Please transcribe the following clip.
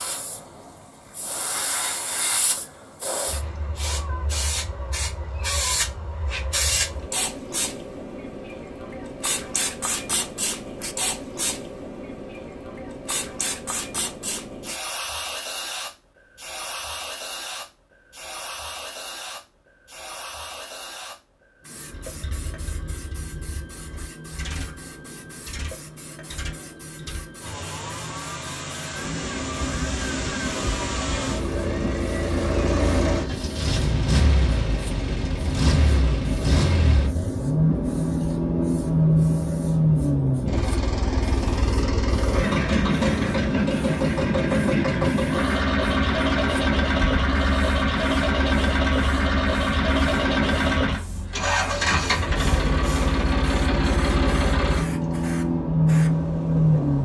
(no speech)